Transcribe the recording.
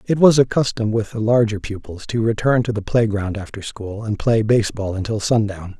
It was a custom with the larger pupils to return to the playground after school and play baseball until sundown.